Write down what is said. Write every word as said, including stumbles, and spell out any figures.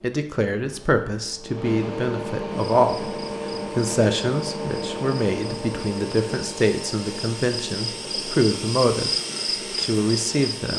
It declared its purpose to be the benefit of all. Concessions which were made between the different states in the convention proved the motive to receive them